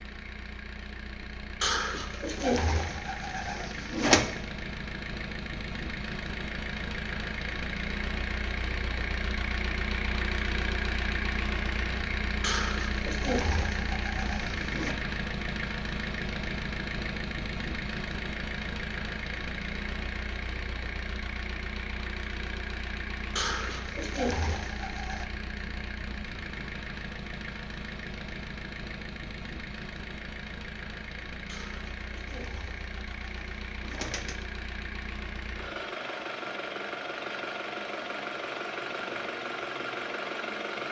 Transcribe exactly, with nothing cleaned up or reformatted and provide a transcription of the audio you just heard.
(no speech)